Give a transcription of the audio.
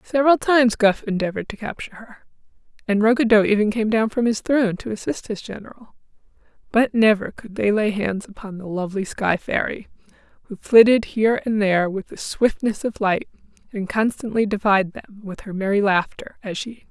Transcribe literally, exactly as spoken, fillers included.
Several times Guth endeavored to capture her, and Rokudo even came down from his throne to assist his general. But never could they lay hands upon the lovely Sky Fairy, who flitted here and there with the swiftness of light and constantly defied them with her merry laughter as she